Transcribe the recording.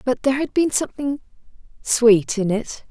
but there had been something sweet in it.